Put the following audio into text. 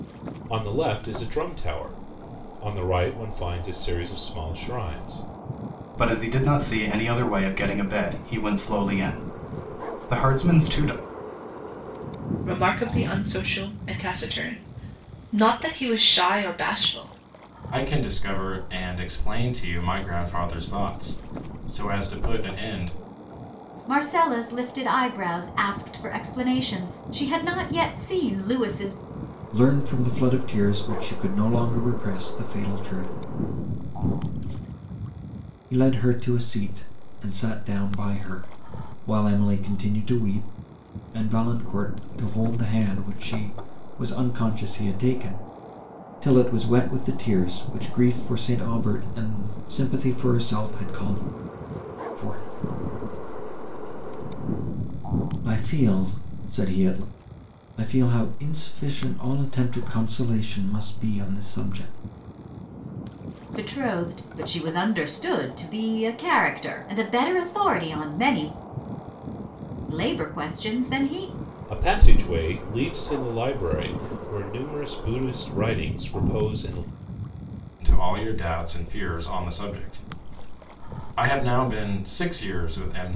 On the left is a drum tower. On the right one finds a series of small shrines. But as he did not see any other way of getting a bed, he went slowly in. The herdsman's tutor. Remarkably unsocial and taciturn. Not that he was shy or bashful. I can discover and explain to you my grandfather's thoughts, so as to put an end. Marcella's lifted eyebrows asked for explanations. She had not yet seen Lewis's... Learned from the flood of tears which she could no longer repress the fatal truth. He led her to a seat and sat down by her, while Emily continued to weep, and Valancourt to hold the hand which she was unconscious he had taken, till it was wet with the tears which grief for St. Aubert and sympathy for herself had called forth. "I feel," said he at length, "I feel how insufficient all attempted consolation must be on this subject." Betrothed, but she was understood to be a character and a better authority on many labor questions than he. A passageway leads to the library, where numerous Buddhist writings repose in to all your doubts and fears on the subject. I have now been 6 years with M.